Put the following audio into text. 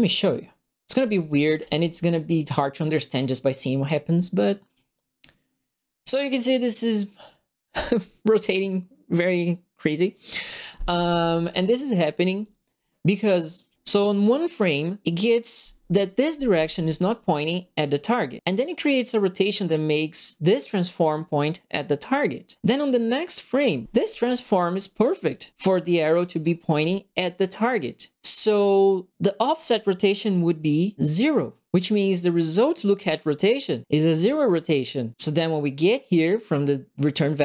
Let me show you. It's going to be weird and it's going to be hard to understand just by seeing what happens, but... So you can see this is rotating very crazy. And this is happening because, so on one frame, it gets that this direction is not pointing at the target. And then it creates a rotation that makes this transform point at the target. Then on the next frame, this transform is perfect for the arrow to be pointing at the target. So the offset rotation would be 0, which means the results look at rotation is a 0 rotation. So then what we get here from the return value